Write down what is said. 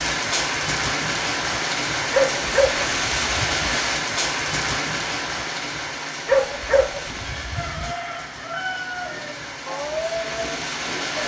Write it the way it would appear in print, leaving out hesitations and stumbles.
(no speech)